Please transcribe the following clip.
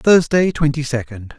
Thursday 22nd.